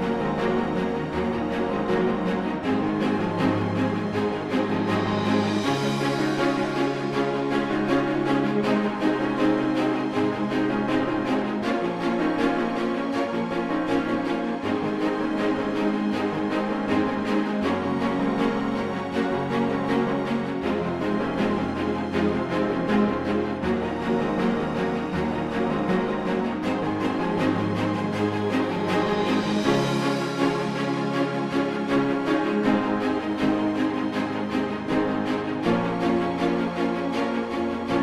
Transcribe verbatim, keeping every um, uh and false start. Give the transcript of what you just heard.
(no speech)